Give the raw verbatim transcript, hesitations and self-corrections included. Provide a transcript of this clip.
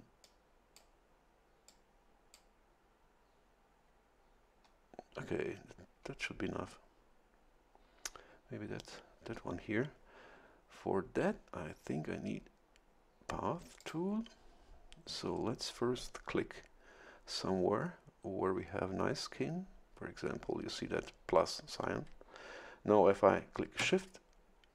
Okay, that should be enough. Maybe that's that one here. For that, I think I need path tool. So let's first click somewhere where we have nice skin. For example, you see that plus sign. Now if I click shift